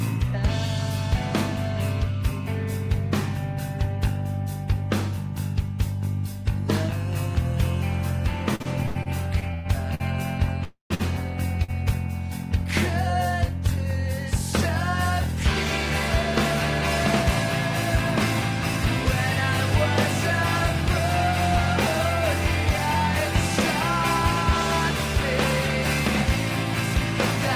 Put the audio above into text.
(no speech)